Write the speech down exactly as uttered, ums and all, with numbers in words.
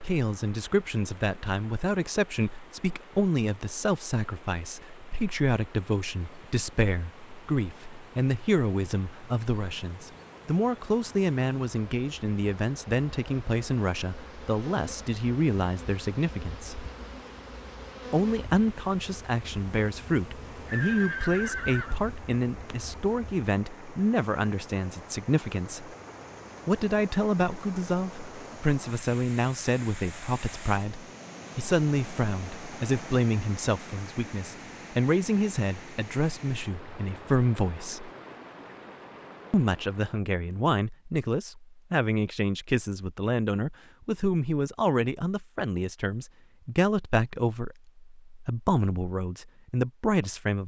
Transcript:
Tales and descriptions of that time, without exception, speak only of the self-sacrifice, patriotic devotion, despair, grief, and the heroism of the Russians. The more closely a man was engaged in the events then taking place in Russia, the less did he realize their significance. Only unconscious action bears fruit, and he who plays a part in an historic event never understands its significance. "What did I tell about Kutuzov?" Prince Vasily now said with a prophet's pride. He suddenly frowned, as if blaming himself for his weakness, and raising his head, addressed Michaud in a firm voice. Too much of the Hungarian wine, Nicholas, having exchanged kisses with the landowner, with whom he was already on the friendliest terms, galloped back over abominable roads in the brightest frame of